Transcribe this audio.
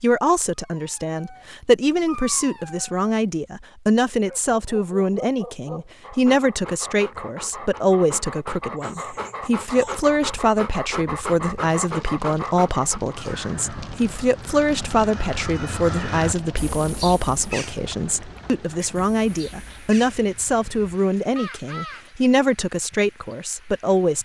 You are also to understand that even in pursuit of this wrong idea, enough in itself to have ruined any king, he never took a straight course, but always took a crooked one. He flourished Father Petrie before the eyes of the people on all possible occasions. Of this wrong idea, enough in itself to have ruined any king, he never took a straight course, but always